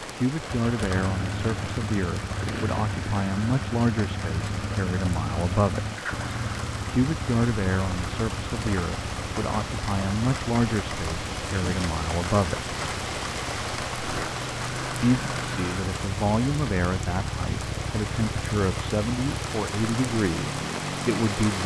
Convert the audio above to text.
cubic yard of air on the surface of the Earth would occupy a much larger space carried a mile above it. Cubic yard of air on the surface of the Earth would occupy a much larger space carried a mile above it. You can see that if the volume of air at that height had a temperature of 70 or 80 degrees, it would be